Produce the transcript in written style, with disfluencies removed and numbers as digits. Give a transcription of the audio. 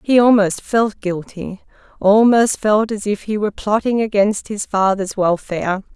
He almost felt guilty, almost felt as if he were plotting against his father's welfare.